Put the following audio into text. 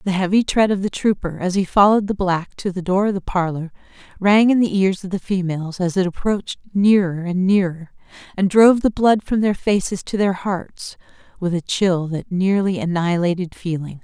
The heavy tread of the trooper, as he followed the black to the door of the parlor, rang in the ears of the females as it approached nearer and nearer, and drove the blood from their faces to their hearts with a chill that nearly annihilated feeling.